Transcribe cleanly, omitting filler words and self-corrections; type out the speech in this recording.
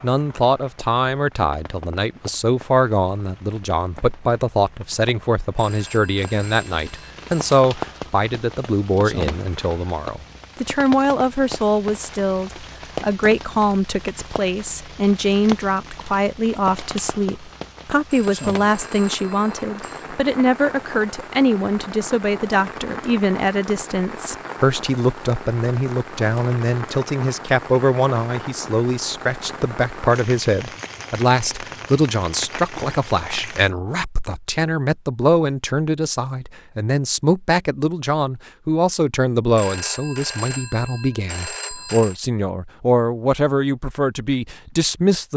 None thought of time or tide till the night was so far gone that Little John put by the thought of setting forth upon his journey again that night, and so bided at the Blue Boar Inn until the morrow. The turmoil of her soul was stilled. A great calm took its place, and Jane dropped quietly off to sleep. Coffee was the last thing she wanted, but it never occurred to anyone to disobey the doctor, even at a distance. First he looked up, and then he looked down, and then, tilting his cap over one eye, he slowly scratched the back part of his head. At last, Little John struck like a flash, and rap! The tanner met the blow and turned it aside, and then smote back at Little John, who also turned the blow, and so this mighty battle began. "Or, Signor, or whatever you prefer to be, dismiss the